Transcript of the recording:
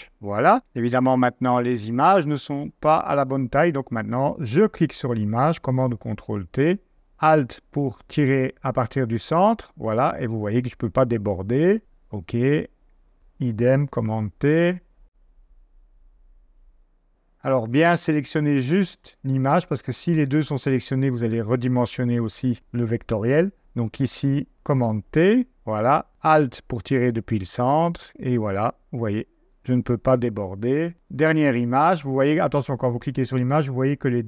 Voilà, évidemment maintenant les images ne sont pas à la bonne taille, donc maintenant je clique sur l'image, commande CTRL-T, Alt pour tirer à partir du centre, voilà, et vous voyez que je ne peux pas déborder. OK, idem, commande T. Alors bien sélectionner juste l'image, parce que si les deux sont sélectionnés, vous allez redimensionner aussi le vectoriel. Donc ici, commande T, voilà, Alt pour tirer depuis le centre, et voilà, vous voyez. Je ne peux pas déborder. Dernière image, vous voyez, attention, quand vous cliquez sur l'image, vous voyez que les